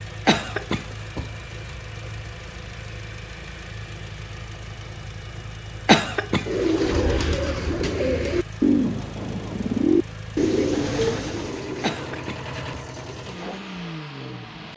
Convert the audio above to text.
(no speech)